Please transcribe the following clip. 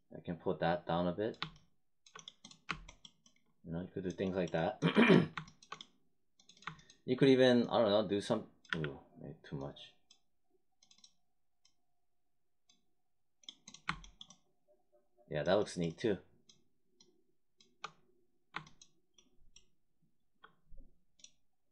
I can put that down a bit. You know, you could do things like that. You could even, I don't know, do some, ooh, maybe too much. Yeah, that looks neat too.